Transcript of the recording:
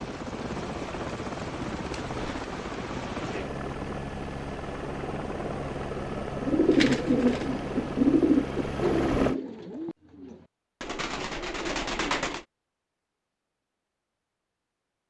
(no speech)